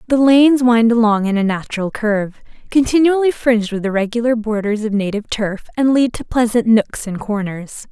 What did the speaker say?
The lanes wind along in a natural curve, continually fringed with irregular borders of native turf, and lead to pleasant nooks and corners.